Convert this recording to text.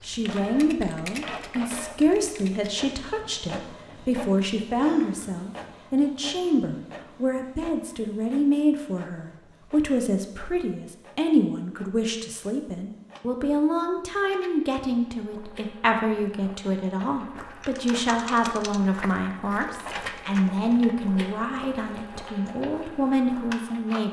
She rang the bell, and scarcely had she touched it before she found herself in a chamber where a bed stood ready-made for her, which was as pretty as anyone could wish to sleep in. It will be a long time in getting to it, if ever you get to it at all. But you shall have the loan of my horse, and then you can ride on it to an old woman who is a neighbor.